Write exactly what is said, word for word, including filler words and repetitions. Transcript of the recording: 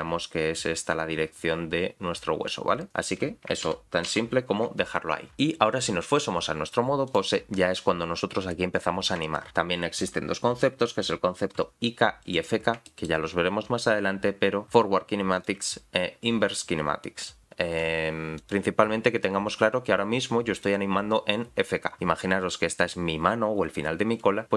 Veamos que es esta la dirección de nuestro hueso, ¿vale? Así que eso, tan simple como dejarlo ahí. Y ahora si nos fuésemos a nuestro modo pose, ya es cuando nosotros aquí empezamos a animar. También existen dos conceptos, que es el concepto I K y F K, que ya los veremos más adelante, pero Forward Kinematics e Inverse Kinematics. Eh, principalmente que tengamos claro que ahora mismo yo estoy animando en F K. Imaginaros que esta es mi mano o el final de mi cola, pues